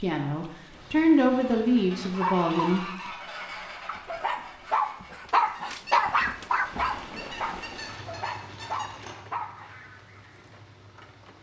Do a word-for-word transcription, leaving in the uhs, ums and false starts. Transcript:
piano, turned over the leaves of the volume.